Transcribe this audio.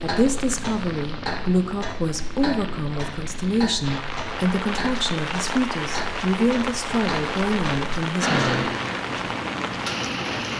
At this discovery, Lecoq was overcome with consternation, and the contraction of his fetus revealed the struggle going on in his mind.